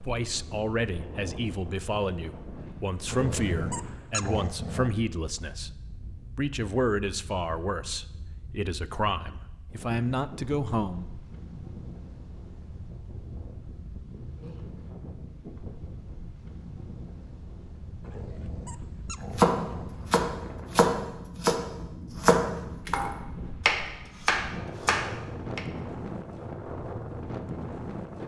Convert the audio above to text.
Twice already has evil befallen you, once from fear, and once from heedlessness. Breach of word is far worse. It is a crime. If I am not to go home,